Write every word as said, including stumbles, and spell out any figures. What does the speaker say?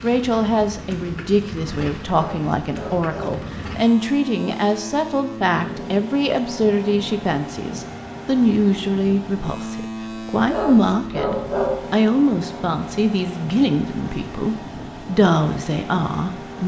Rachel has a ridiculous way of talking like an oracle, and treating as settled fact every absurdity she fancies, unusually repulsive. Quite marked. I almost fancy these Gillingden people, dull as they are,